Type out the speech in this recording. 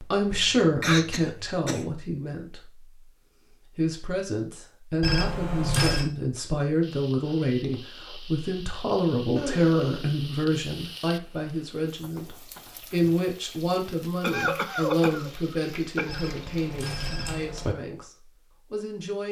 I'm sure I can't tell what he meant. His presence and that of his friend inspired the little lady with intolerable terror and aversion, like by his regiment, in which want of money alone prevented him from attaining the highest ranks, was enjoying